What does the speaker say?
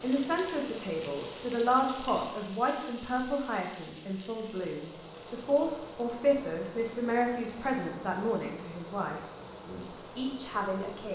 In the centre of the table stood a large pot of white and purple hyacinth in full bloom, the 4th or 5th of Mr. Merrithew's presents that morning to his wife, each having a king.